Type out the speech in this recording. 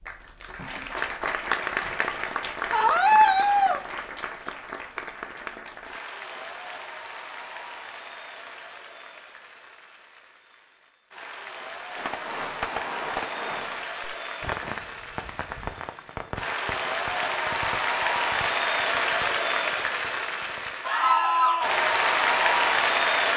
(no speech)